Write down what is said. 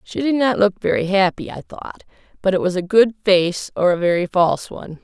She did not look very happy, I thought, but it was a good face or a very false one.